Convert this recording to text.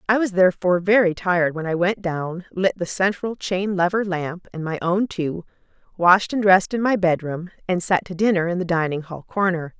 I was therefore very tired when I went down, lit the central chain-lever lamp and my own too, washed and dressed in my bedroom, and sat to dinner in the dining-hall corner.